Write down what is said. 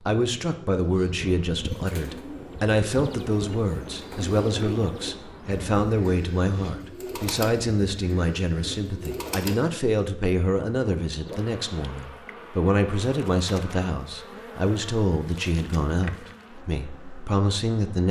I was struck by the words she had just uttered, and I felt that those words, as well as her looks, had found their way to my heart. Besides enlisting my generous sympathy, I did not fail to pay her another visit the next morning. But when I presented myself at the house, I was told that she had gone out, me promising that the